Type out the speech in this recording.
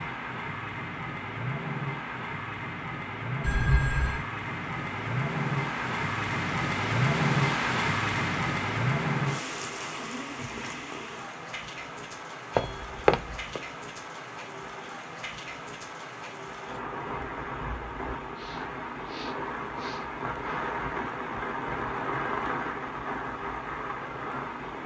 (no speech)